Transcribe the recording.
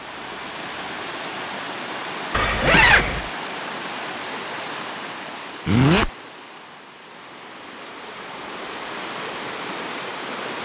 (no speech)